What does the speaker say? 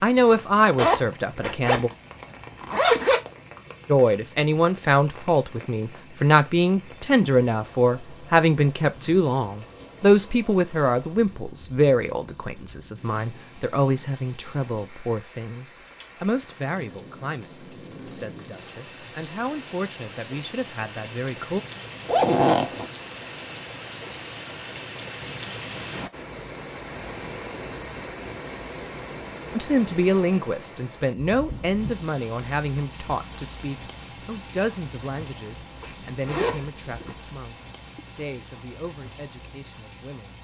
I know if I was served up at a cannibal. Enjoyed if anyone found fault with me for not being tender enough or having been kept too long. Those people with her are the Wimples, very old acquaintances of mine. They're always having trouble, poor things. A most variable climate, said the Duchess, and how unfortunate that we should have had that very cold. I wanted him to be a linguist and spent no end of money on having him taught to speak dozens of languages, and then he became a Trappist monk. These days of the over-education of women